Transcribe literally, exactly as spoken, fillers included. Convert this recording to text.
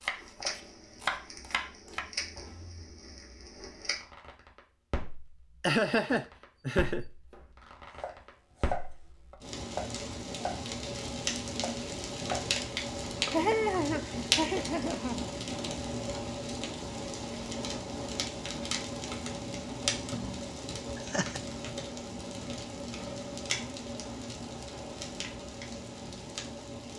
(no speech)